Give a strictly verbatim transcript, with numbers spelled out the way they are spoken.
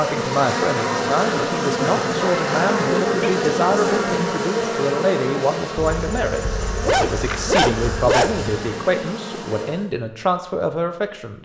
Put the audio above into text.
Talking to my friend at the time that he was not the sort of man who would it be desirable to introduce to a lady one was going to marry. It was exceedingly probable that the acquaintance would end in a transfer of her affections.